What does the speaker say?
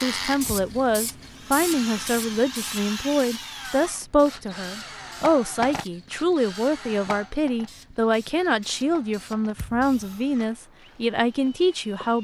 whose temple it was, finding her so religiously employed, thus spoke to her. "O Psyche, truly worthy of our pity, though I cannot shield you from the frowns of Venus, yet I can teach you how